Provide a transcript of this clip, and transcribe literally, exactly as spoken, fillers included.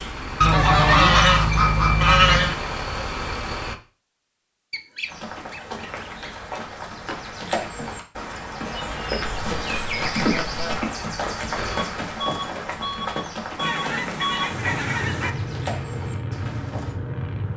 (no speech)